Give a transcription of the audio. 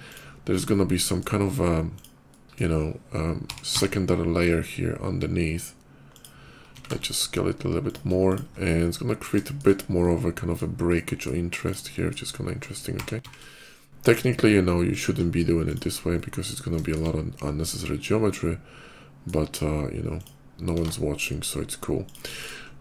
there's going to be some kind of, secondary layer here underneath. Let's just scale it a little bit more, and it's going to create a bit more of a kind of a breakage or interest here, which is kind of interesting, okay? Technically, you shouldn't be doing it this way because it's going to be a lot of unnecessary geometry, but, no one's watching, so it's cool.